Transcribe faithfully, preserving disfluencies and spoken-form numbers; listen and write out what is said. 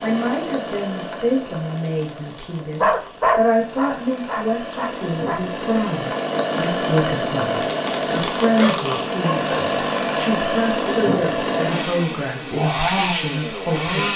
"I might have been mistaken," the maid repeated, "but I thought Miss Westerfield was gone. Just look at her." A frenzy seized her. She pressed her lips to the photograph in passionate hopeless